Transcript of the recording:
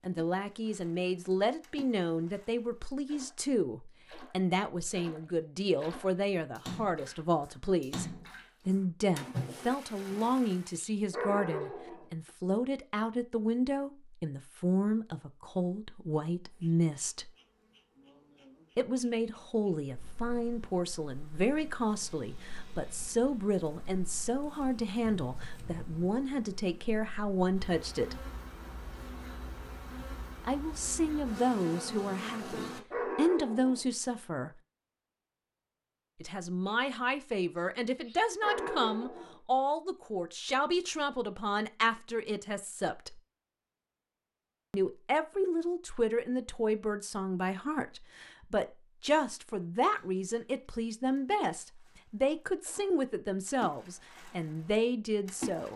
and the lackeys and maids let it be known that they were pleased too, and that was saying a good deal, for they are the hardest of all to please. Then Death felt a longing to see his garden, and floated out at the window in the form of a cold white mist. It was made wholly of fine porcelain, very costly, but so brittle and so hard to handle that one had to take care how one touched it. I will sing of those who are happy and of those who suffer. It has my high favor, and if it does not come, all the court shall be trampled upon after it has supped. I knew every little twitter in the toy bird song by heart, but just for that reason it pleased them best. They could sing with it themselves, and they did so.